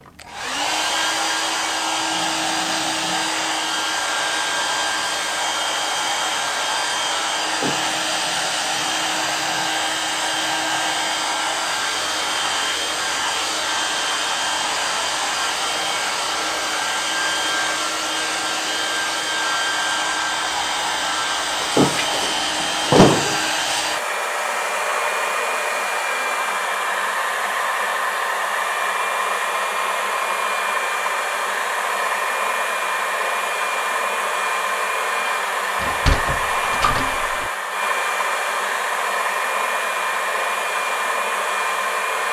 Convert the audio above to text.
(no speech)